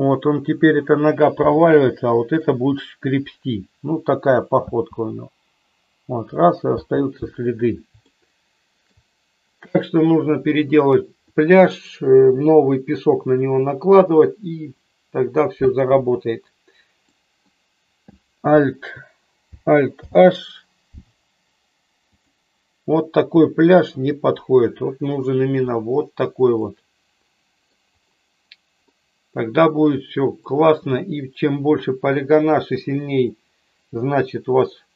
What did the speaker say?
Вот он теперь, эта нога проваливается, а вот это будет скрепсти. Ну, такая походка у него. Вот, раз, и остаются следы. Так что нужно переделывать пляж, новый песок на него накладывать, и тогда все заработает. Alt-H. Вот такой пляж не подходит. Вот нужен именно вот такой вот. Тогда будет все классно. И чем больше полигонаж и сильнее, значит, у вас